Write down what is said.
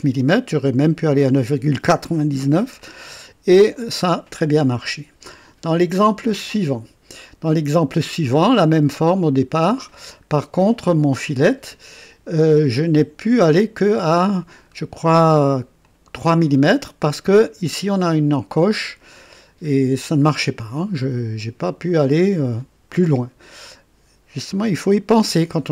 mm, j'aurais même pu aller à 9,99 et ça a très bien marché. Dans l'exemple suivant, la même forme au départ, par contre mon filet, je n'ai pu aller que à, je crois, 3 mm parce que ici on a une encoche et ça ne marchait pas, hein. Je n'ai pas pu aller plus loin. Justement, il faut y penser quand